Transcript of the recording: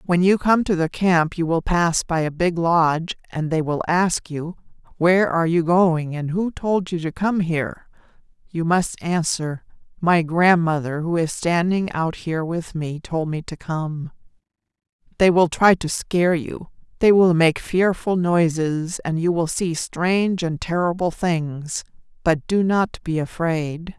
When you come to the camp, you will pass by a big lodge, and they will ask you, 'Where are you going, and who told you to come here?' You must answer, 'My grandmother, who is standing out here with me, told me to come.' They will try to scare you. They will make fearful noises, and you will see strange and terrible things. But do not be afraid.